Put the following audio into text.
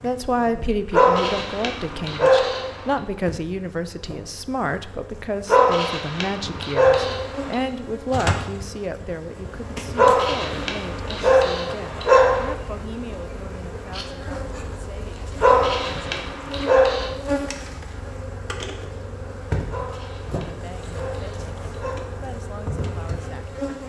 That's why pity people who don't go up to Cambridge. Not because the university is smart, but because those are the magic years. And with luck, you see up there what you couldn't see before and won't ever see again. Not Bohemia with more than 1,000 dollars in savings. But as long as the flower's sack.